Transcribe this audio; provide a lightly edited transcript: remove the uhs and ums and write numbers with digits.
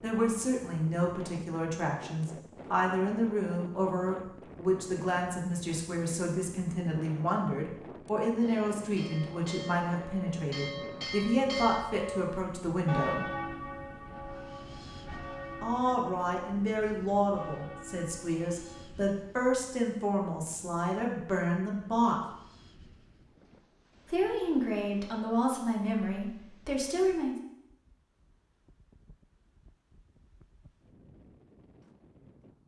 There were certainly no particular attractions, either in the room over which the glance of Mr. Squares so discontentedly wandered, or in the narrow street into which it might have penetrated, if he had thought fit to approach the window. "All right, and very laudable," said Squeers, "but first and foremost, Slider, burn the bot." Clearly engraved on the walls of my memory, there still remains